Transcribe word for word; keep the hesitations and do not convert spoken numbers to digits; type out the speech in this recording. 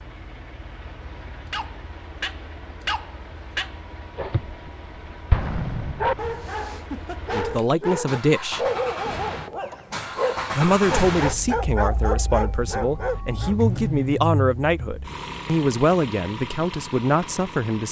Into the likeness of a dish. My mother told me to seek King Arthur, responded Percival, and he will give me the honour of knighthood. When he was well again, the Countess would not suffer him to